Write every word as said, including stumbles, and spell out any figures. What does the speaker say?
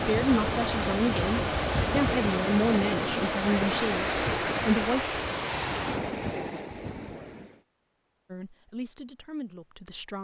beard and mustache had grown again, now heavier and more mannish from having been shaved, and the white at least a determined look to the strong